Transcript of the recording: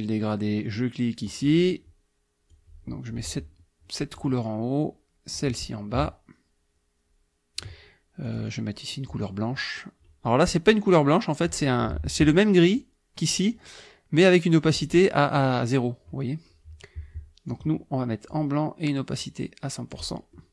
Le dégradé, je clique ici. Donc je mets cette couleur en haut, celle-ci en bas. Je vais mettre ici une couleur blanche. Alors là, c'est pas une couleur blanche, en fait, c'est le même gris qu'ici, mais avec une opacité à 0, vous voyez. Donc nous, on va mettre en blanc et une opacité à 100%.